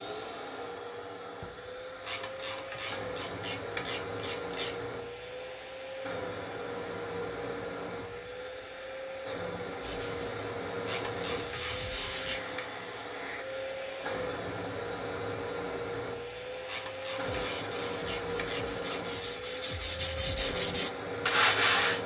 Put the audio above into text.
(no speech)